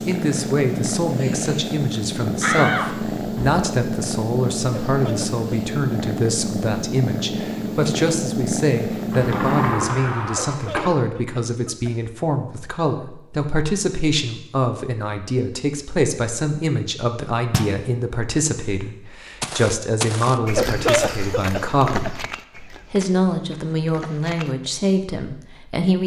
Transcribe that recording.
In this way, the soul makes such images from itself. Not that the soul or some part of the soul be turned into this or that image, but just as we say that a body is made into something colored because of its being informed with color. Now, participation of an idea takes place by some image of the idea in the participator, just as a model is participated by a copy. His knowledge of the Majorcan language saved him, and he